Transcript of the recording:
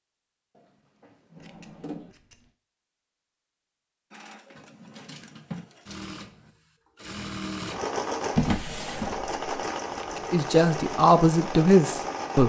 Is just the opposite to his.